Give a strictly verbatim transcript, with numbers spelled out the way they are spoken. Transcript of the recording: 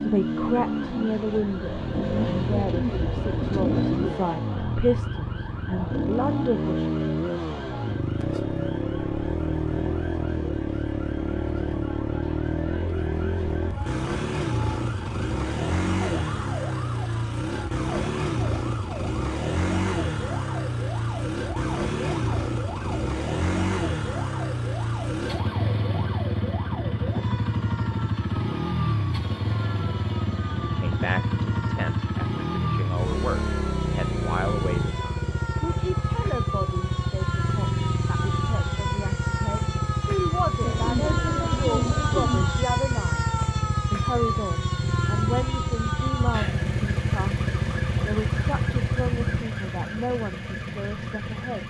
They crept near the window, and there were six rolls inside, pistols and blunderbushes. Back to the tent after finishing our work and had to while away the time. Would you tell a body there's a cop that was perched on the attic? Who was it that opened the door with robbers the other night? We hurried on, and when within two miles of the castle, there was such a throng of people that no one could go a step ahead.